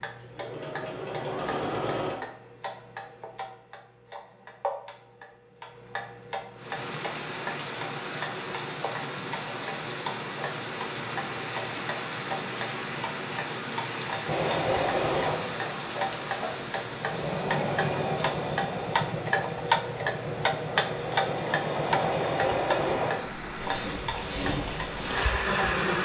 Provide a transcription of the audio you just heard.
(no speech)